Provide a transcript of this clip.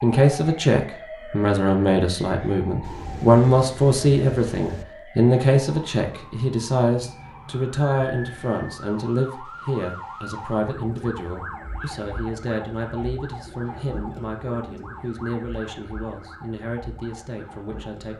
In case of a check, Mazarin made a slight movement. One must foresee everything. In the case of a check, he decides to retire into France and to live here as a private individual. Sir, he is dead, and I believe it is from him, my guardian, whose near relation he was, inherited the estate from which I take